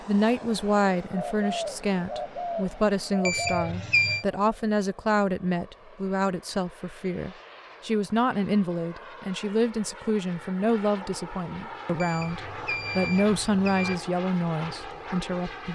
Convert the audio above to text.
The night was wide and furnished scant, with but a single star, that often as a cloud it met, blew out itself for fear. She was not an invalid, and she lived in seclusion from no love disappointment around. Let no sunrise's yellow noise interrupt the